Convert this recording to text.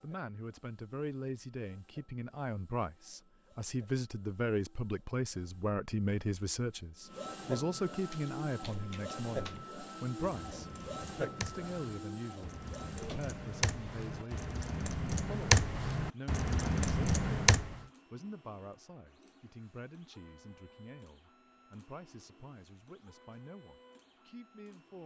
The man, who had spent a very lazy day in keeping an eye on Bryce, as he visited the various public places whereat he made his researches, was also keeping an eye upon him next morning, when Bryce, breakfasting earlier than usual, prepared for a second day's labours, followed him, knowing that the man was in the bar outside, eating bread and cheese and drinking ale, and Bryce's surprise was witnessed by no one. "Keep me informed